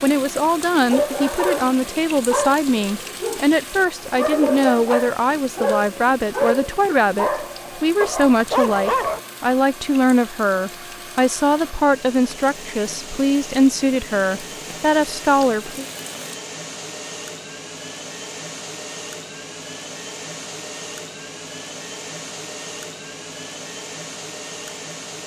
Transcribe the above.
When it was all done, he put it on the table beside me, and at first I didn't know whether I was the live rabbit or the toy rabbit. We were so much alike. I liked to learn of her. I saw the part of instructress pleased and suited her, that of scholar.